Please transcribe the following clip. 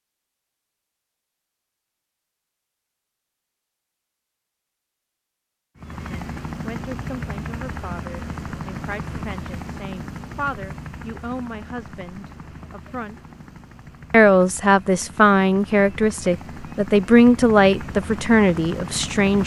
Went to complain to her father, and cried for vengeance, saying, "Father, you owe my husband a front." Sparrows have this fine characteristic that they bring to light the fraternity of strange